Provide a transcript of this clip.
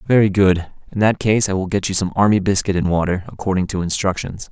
Very good. In that case, I will get you some army biscuit and water, according to instructions.